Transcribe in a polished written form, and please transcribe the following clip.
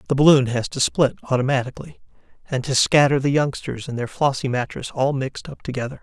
The balloon has to split automatically, and to scatter the youngsters and their flossy mattress all mixed up together.